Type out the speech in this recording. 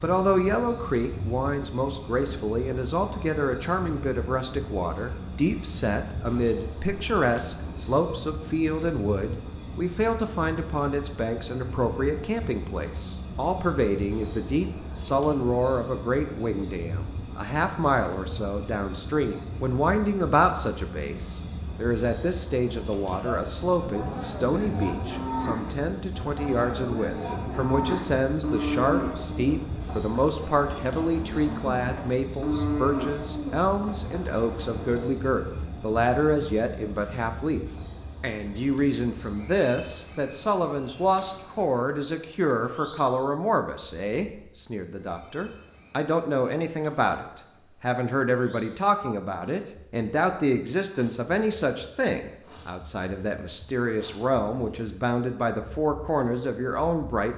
But although Yellow Creek winds most gracefully and is altogether a charming bit of rustic water, deep set amid picturesque slopes of field and wood, we fail to find upon its banks an appropriate camping place. All pervading is the deep, sullen roar of a great wing dam, a half mile or so down stream. When winding about such a base, there is at this stage of the water a sloping, stony beach, some 10 to 20 yards in width, from which ascends the sharp, steep, for the most part heavily tree-clad maples, birches, elms, and oaks of goodly girth, the latter as yet in but half leaf. And you reason from this that Sullivan's lost cord is a cure for cholera morbus, eh? Sneered the doctor. I don't know anything about it, haven't heard everybody talking about it, and doubt the existence of any such thing, outside of that mysterious realm which is bounded by the four corners of your own bright